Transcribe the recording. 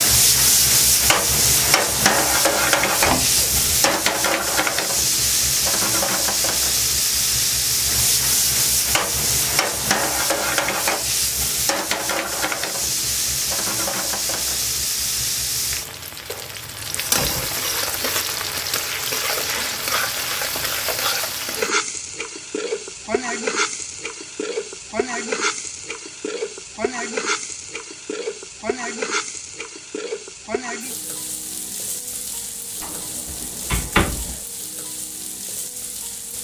(no speech)